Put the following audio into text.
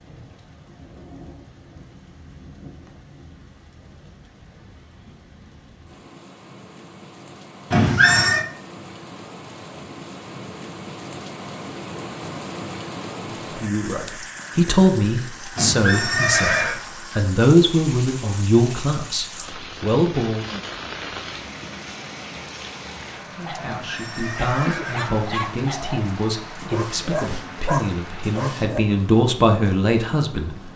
You wrote. He told me, so he said. And those were women of your class, well-born. The house should be barred and bolted against him was inexplicable. The opinion of him had been endorsed by her late husband.